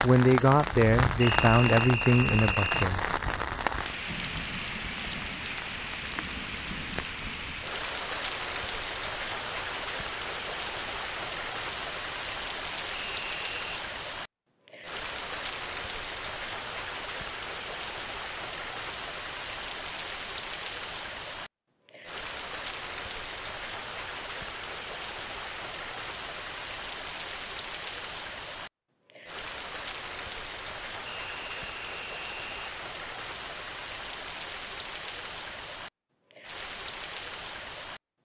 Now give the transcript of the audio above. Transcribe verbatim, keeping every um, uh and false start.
When they got there, they found everything in a bucket.